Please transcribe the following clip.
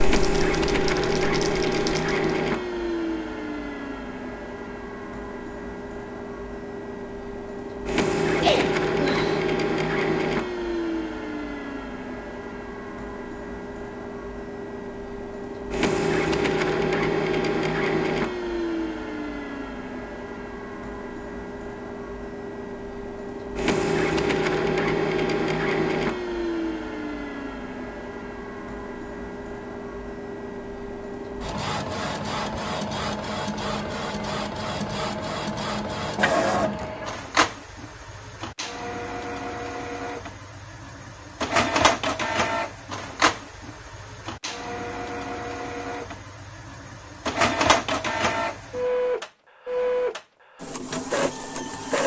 (no speech)